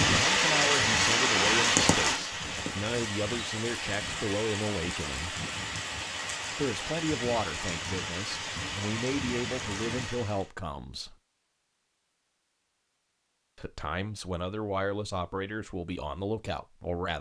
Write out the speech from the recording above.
Eisenhower considered a way into space, ignited the others in their checks below an awakening. There is plenty of water, thank goodness, and we may be able to live until help comes. At times when other wireless operators will be on the lookout, or rather,